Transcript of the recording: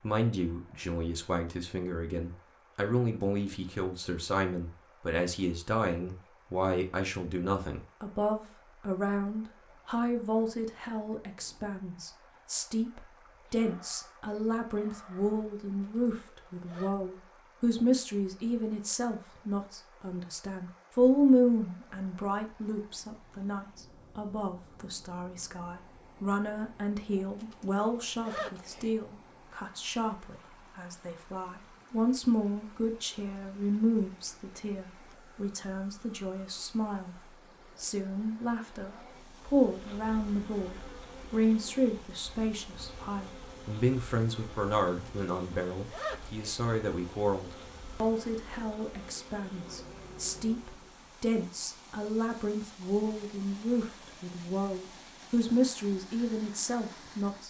Mind you, Julius wagged his finger again, I really believe he killed Sir Simon, but as he is dying, why, I shall do nothing. Above, around, high-vaulted hell expands, steep, dense, a labyrinth walled and roofed with woe, whose mysteries even itself not understand. Full moon and bright loops up the night, above the starry sky. Runner and heel, well shod with steel, cut sharply as they fly. Once more good cheer removes the tear, returns the joyous smile. Soon laughter, poured around the board, rings through the spacious pile. In being friends with Bernard, went on Beryl, he is sorry that we quarrelled. Vaulted hell expands, steep, dense, a labyrinth walled and roofed with woe, whose mysteries even itself not